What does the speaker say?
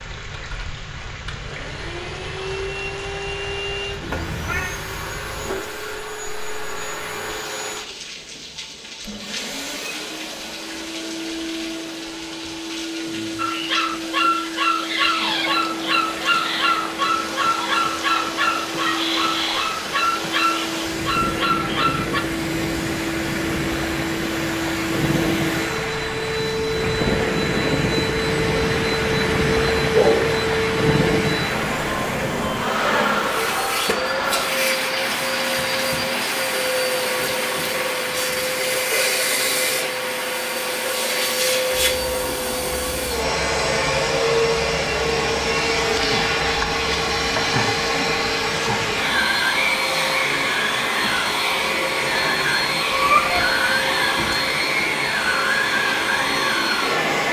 (no speech)